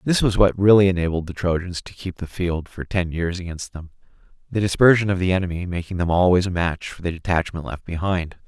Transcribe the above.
This was what really enabled the Trojans to keep the field for 10 years against them, the dispersion of the enemy making them always a match for the detachment left behind.